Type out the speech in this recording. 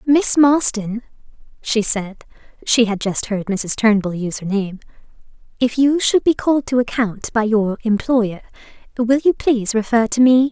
"Miss Marston," she said. She had just heard Mrs. Turnbull use her name. "If you should be called to account by your employer, will you please refer to me?"